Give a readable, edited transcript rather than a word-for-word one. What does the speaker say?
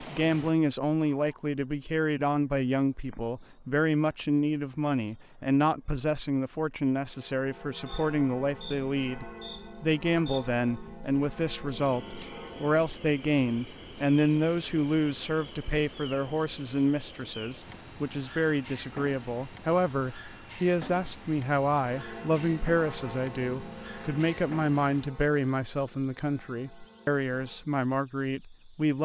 Gambling is only likely to be carried on by young people, very much in need of money, and not possessing the fortune necessary for supporting the life they lead. They gamble then, and with this result, or else they gain, and then those who lose serve to pay for their horses and mistresses, which is very disagreeable. However, he has asked me how I, loving Paris as I do, could make up my mind to bury myself in the country. Barriers, my Marguerite, we love